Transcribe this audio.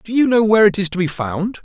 Do you know where it is to be found?